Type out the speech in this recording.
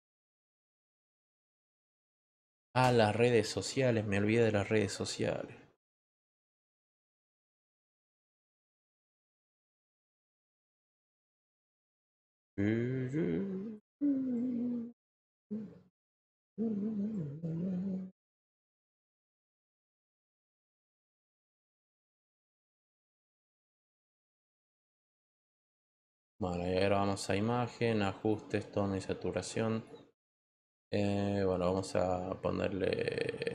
Ah, las redes sociales, me olvidé de las redes sociales. Bueno, y ahora vamos a imagen, ajustes, tono y saturación. Bueno, vamos a ponerle